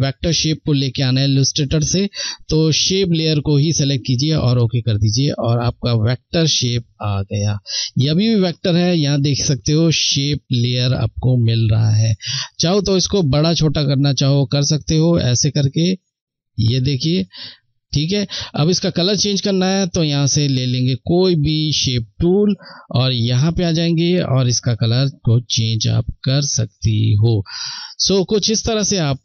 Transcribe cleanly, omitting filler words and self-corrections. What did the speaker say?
Vector shape को लेके आना है इलस्ट्रेटर से, तो शेप लेयर को ही सेलेक्ट कीजिए और ओके कर दीजिए और आपका वेक्टर शेप आ गया। ये अभी भी वेक्टर है, यहाँ देख सकते हो शेप लेयर आपको मिल रहा है। चाहो तो इसको बड़ा छोटा करना चाहो कर सकते हो ऐसे करके, ये देखिए ठीक है। अब इसका कलर चेंज करना है तो यहाँ से ले लेंगे कोई भी शेप टूल और यहाँ पे आ जाएंगे और इसका कलर को चेंज आप कर सकती हो। सो कुछ इस तरह से आप